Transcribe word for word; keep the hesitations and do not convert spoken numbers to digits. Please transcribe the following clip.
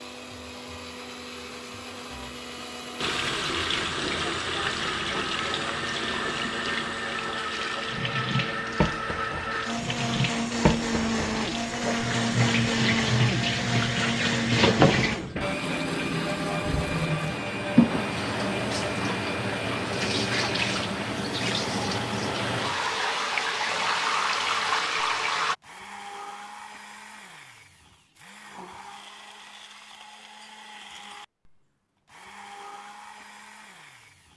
(no speech)